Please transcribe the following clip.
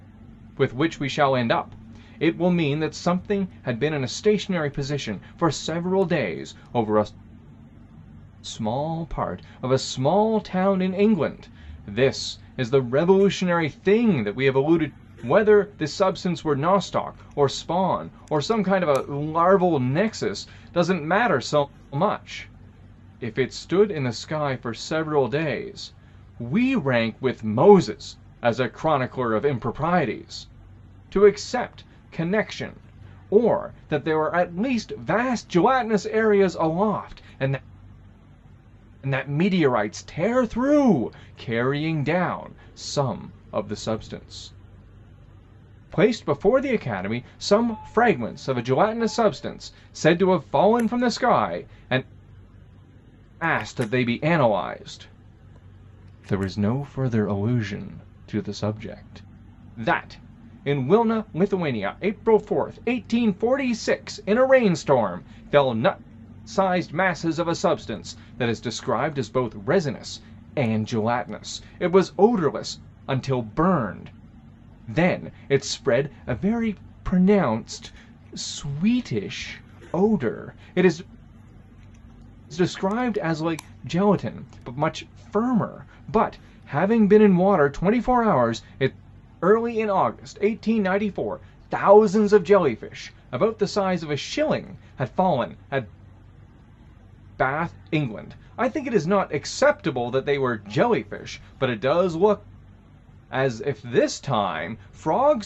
with which we shall end up. It will mean that something had been in a stationary position for several days over a small part of a small town in England. This is the revolutionary thing that we have alluded to. Whether this substance were nostoc or spawn or some kind of a larval nexus doesn't matter so much. If it stood in the sky for several days, we rank with Moses as a chronicler of improprieties. To accept connection, or that there are at least vast gelatinous areas aloft, and that meteorites tear through, carrying down some of the substance. Placed before the Academy some fragments of a gelatinous substance said to have fallen from the sky, and asked that they be analyzed. There is no further allusion to the subject. That, in Wilna, Lithuania, April 4th, 1846, in a rainstorm, fell nut-sized masses of a substance that is described as both resinous and gelatinous. It was odorless until burned. Then it spread a very pronounced, sweetish odor. It is described as like gelatin, but much firmer. But, having been in water 24 hours, early in August 1894, thousands of jellyfish, about the size of a shilling, had fallen at Bath, England. I think it is not acceptable that they were jellyfish, but it does look as if this time frogs